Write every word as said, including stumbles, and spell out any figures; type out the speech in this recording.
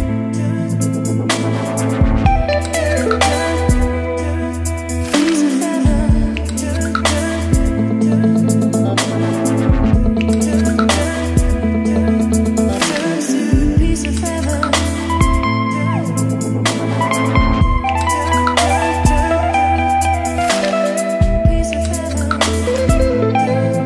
(no speech)